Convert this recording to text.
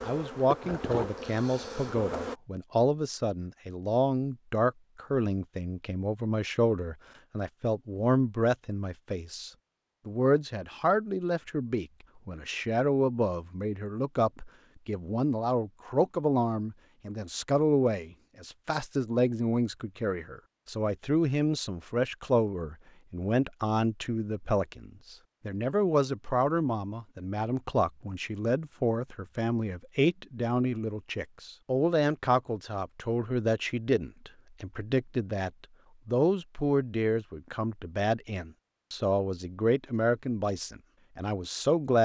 I was walking toward the Camel's Pagoda when all of a sudden a long, dark, curling thing came over my shoulder, and I felt warm breath in my face. The words had hardly left her beak when a shadow above made her look up, give one loud croak of alarm, and then scuttle away as fast as legs and wings could carry her. So I threw him some fresh clover and went on to the pelicans. There never was a prouder mamma than Madam Cluck when she led forth her family of 8 downy little chicks. Old Aunt Cockletop told her that she didn't, and predicted that those poor dears would come to bad ends. So I was a great American bison, and I was so glad